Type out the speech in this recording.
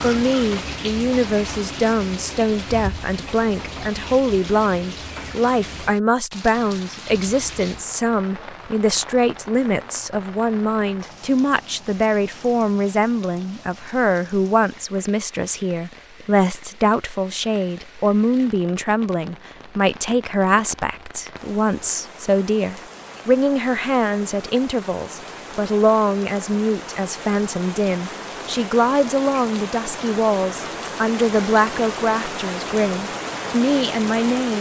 For me, the universe is dumb, stone-deaf and blank, and wholly blind. Life I must bound, existence sum, in the strait limits of one mind, too much the buried form resembling of her who once was mistress here, lest doubtful shade, or moonbeam trembling, might take her aspect, once so dear. Wringing her hands at intervals, but long as mute as phantom din, she glides along the dusky walls, under the black oak rafters grim. Me and my name